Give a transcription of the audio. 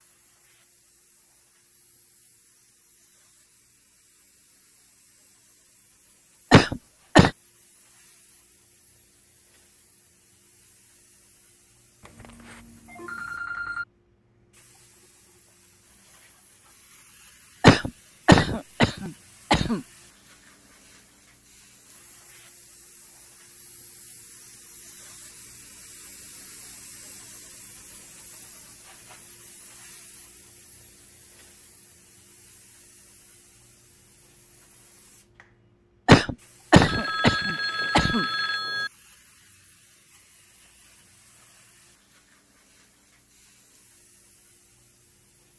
(no speech)